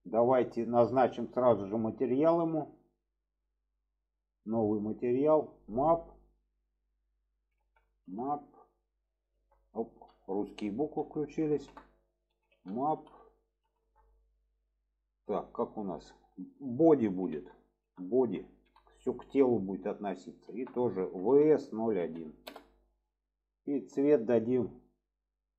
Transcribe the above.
Давайте назначим сразу же материал ему. Новый материал. Map. Оп, русские буквы включились. Map. Так, как у нас? Body будет. Body. Все к телу будет относиться. И тоже VS01. И цвет дадим